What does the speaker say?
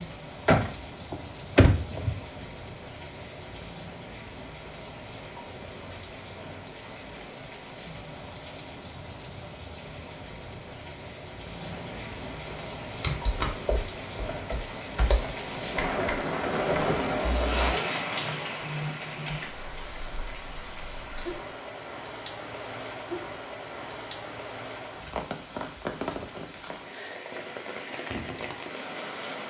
(no speech)